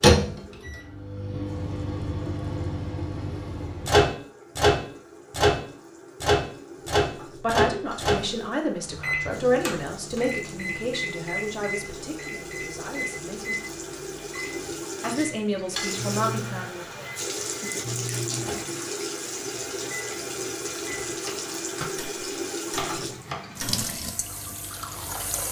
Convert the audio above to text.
But I did not commission either Mr. Cartwright or anyone else to make a communication to her which I was particularly desirous of making. As this amiable speech will not be found